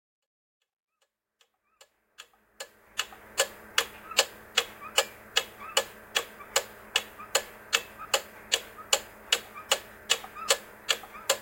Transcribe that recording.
(no speech)